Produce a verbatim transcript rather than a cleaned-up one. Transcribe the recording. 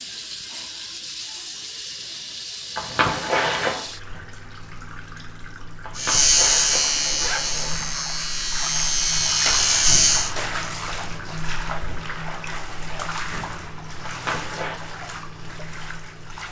(no speech)